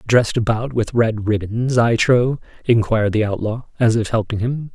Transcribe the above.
Dressed about with red ribbons, I trow?" inquired the outlaw, as if helping him.